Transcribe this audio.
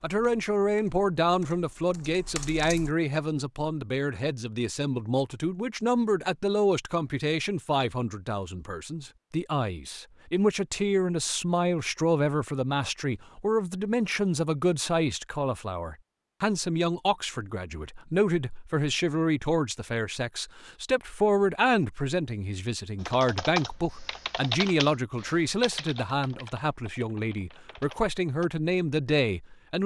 A torrential rain poured down from the floodgates of the angry heavens upon the bared heads of the assembled multitude, which numbered at the lowest computation 500,000 persons. The eyes, in which a tear and a smile strove ever for the mastery, were of the dimensions of a good-sized cauliflower. Handsome young Oxford graduate, noted for his chivalry towards the fair sex, stepped forward and, presenting his visiting card, bank book, and genealogical tree, solicited the hand of the hapless young lady, requesting her to name the day and